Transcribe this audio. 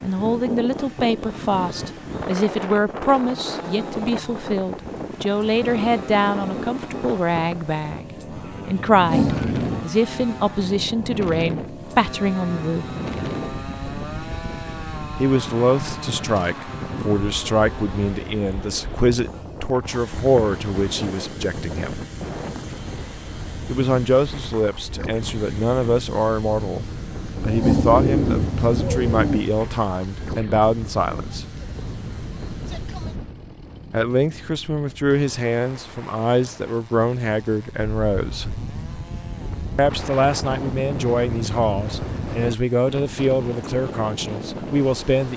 and holding the little paper fast, as if it were a promise yet to be fulfilled, Joe laid her head down on a comfortable rag bag and cried, as if in opposition to the rain pattering on the roof. He was loath to strike, for to strike would mean to end this exquisite torture of horror to which he was subjecting him. It was on Joseph's lips to answer that none of us are immortal, but he bethought him that the pleasantry might be ill-timed, and bowed in silence. At length Crispin withdrew his hands from eyes that were grown haggard, and rose. "Perhaps the last night we may enjoy in these halls, and as we go to the field with a clear conscience, we will spend the